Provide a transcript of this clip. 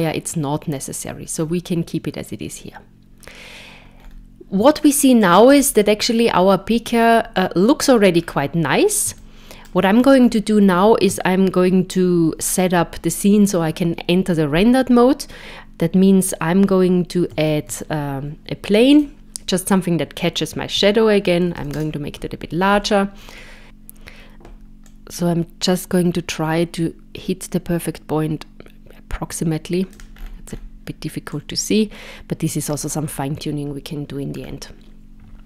it's not necessary. So we can keep it as it is here. What we see now is that actually our beaker looks already quite nice. What I'm going to do now is I'm going to set up the scene so I can enter the rendered mode. That means I'm going to add a plane, just something that catches my shadow again. I'm going to make that a bit larger. So I'm just going to try to hit the perfect point approximately. It's a bit difficult to see, but this is also some fine-tuning we can do in the end.